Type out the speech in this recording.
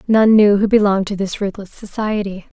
None knew who belonged to this ruthless society.